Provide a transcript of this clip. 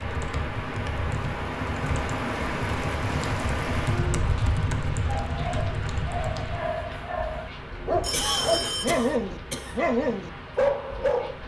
(no speech)